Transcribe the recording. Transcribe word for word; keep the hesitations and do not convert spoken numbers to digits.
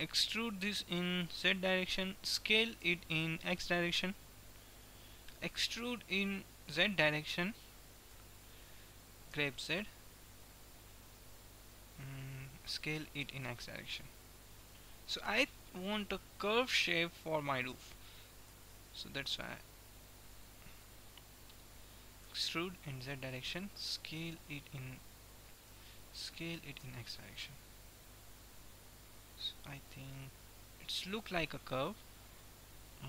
extrude this in Z direction, scale it in X direction, extrude in Z direction, grab Z, mm, scale it in X direction. So I want a curved shape for my roof, so that's why extrude in Z direction, scale it in scale it in X direction. So I think it's look like a curve.